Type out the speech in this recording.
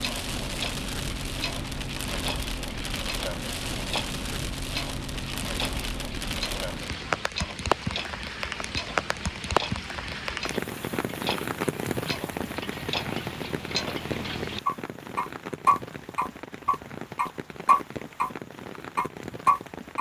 (no speech)